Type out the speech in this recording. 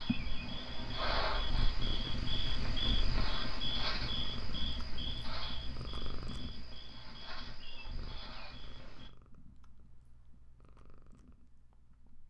(no speech)